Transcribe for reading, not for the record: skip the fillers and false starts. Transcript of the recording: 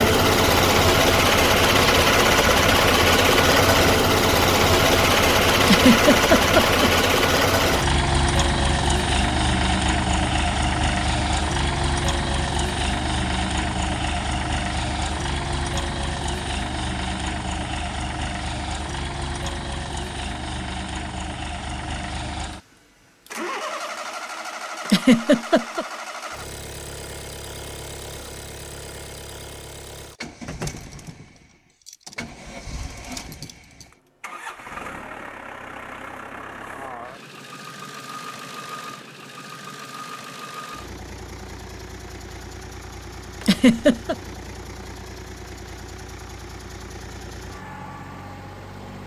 (no speech)